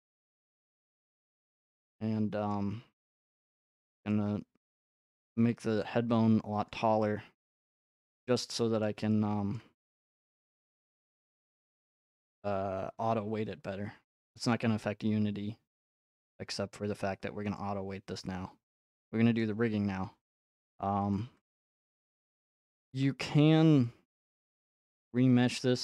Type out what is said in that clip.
and gonna make the head bone a lot taller, just so that I can auto weight it better. It's not gonna affect Unity, except for the fact that we're gonna auto weight this now. We're gonna do the rigging now. You can remesh this